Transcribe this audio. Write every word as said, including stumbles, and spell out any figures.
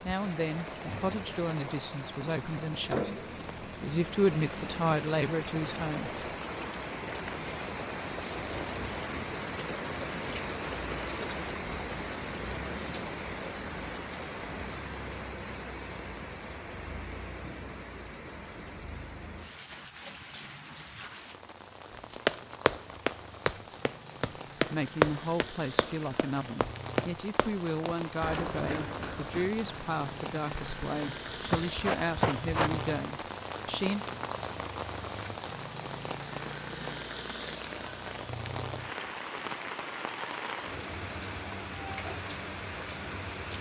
Now and then a cottage door in the distance was opened and shut, as if to admit the tired labourer to his home. Making the whole place feel like an oven. Yet if we will one guide obey, the dreariest path, the darkest way, shall issue out on heavenly day. Shin.